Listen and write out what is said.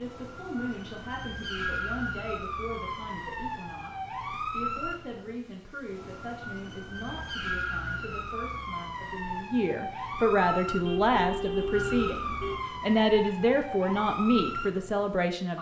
If the full moon shall happen to be but one day before the time of the equinox, the aforesaid reason proves that such moon is not to be assigned to the first month of the new year, but rather to the last of the preceding, and that it is therefore not meet for the celebration of